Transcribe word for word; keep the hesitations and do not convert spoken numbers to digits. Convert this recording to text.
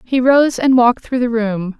He rose and walked through the room,